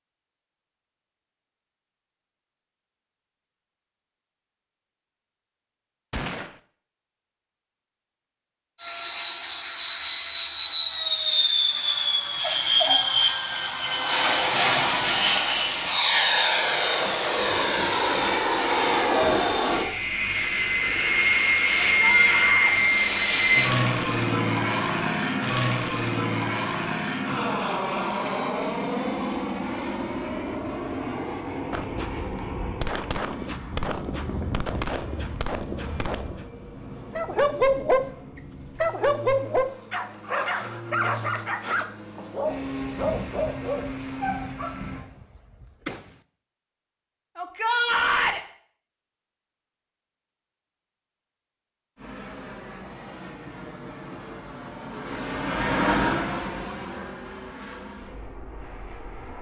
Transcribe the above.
(no speech)